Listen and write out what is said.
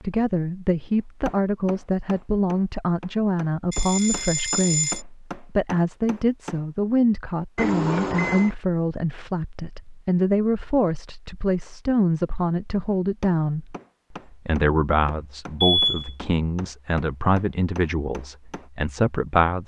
Together they heaped the articles that had belonged to Aunt Joanna upon the fresh grave. But as they did so, the wind caught the line and unfurled and flapped it, and they were forced to place stones upon it to hold it down. And there were baths both of the kings and of private individuals, and separate baths